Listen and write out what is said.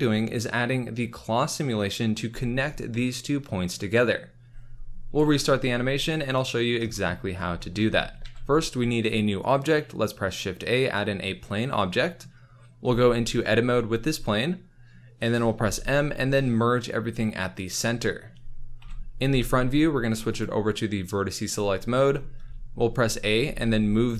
doing is adding the claw simulation to connect these 2 points together. We'll restart the animation and I'll show you exactly how to do that. First, we need a new object. Let's press Shift A, add in a plane object. We'll go into edit mode with this plane, and then we'll press M and then merge everything at the center. In the front view, we're going to switch it over to the vertice select mode. We'll press A and then move